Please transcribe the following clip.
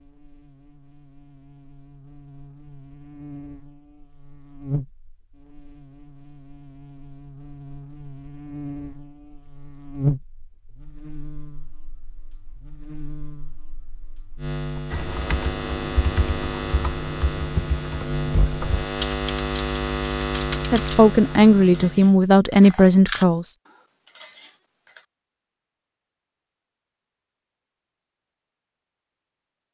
Had spoken angrily to him without any present cause.